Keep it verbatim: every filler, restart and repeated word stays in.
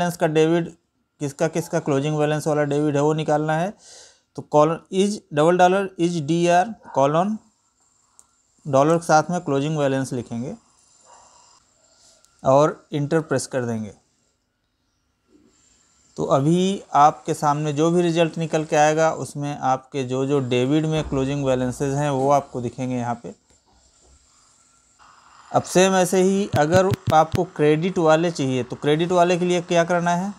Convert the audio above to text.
Balance का debit किसका किसका क्लोजिंग बैलेंस वाला डेबिट है वो निकालना है। तो colon is double dollar is D R colon dollar के साथ में क्लोजिंग बैलेंस लिखेंगे और इंटर प्रेस कर देंगे। तो अभी आपके सामने जो भी रिजल्ट निकल के आएगा उसमें आपके जो जो डेबिट में क्लोजिंग बैलेंसेज हैं वो आपको दिखेंगे यहाँ पे। अब सेम ऐसे ही अगर आपको क्रेडिट वाले चाहिए तो क्रेडिट वाले के लिए क्या करना है,